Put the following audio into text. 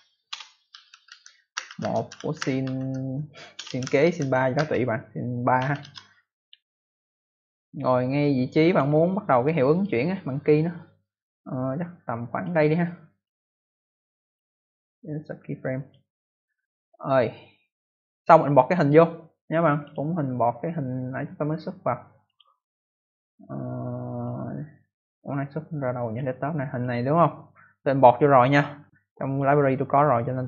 1 của sin kế sin 3 giá trị bằng sin 3 ha. Rồi ngay vị trí bạn muốn bắt đầu cái hiệu ứng chuyển á, bạn key nó chắc tầm khoảng đây đi ha. Insert keyframe. Rồi xong mình bọt cái hình vô nhớ bạn, cũng hình bọt cái hình nãy chúng ta mới xuất vào. Hôm nay xuất ra đầu những desktop này, hình này đúng không? Tên bọt vô rồi nha, trong library tôi có rồi cho nên